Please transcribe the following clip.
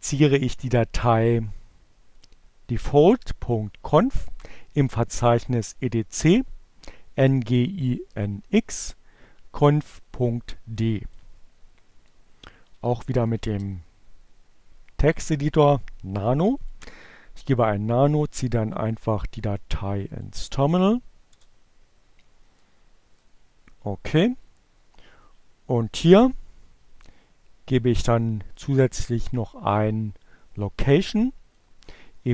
ziehe ich die Datei default.conf im Verzeichnis edc nginx conf.d. Auch wieder mit dem Texteditor Nano. Ich gebe ein Nano, ziehe dann einfach die Datei ins Terminal. Okay. Und hier gebe ich dann zusätzlich noch ein Location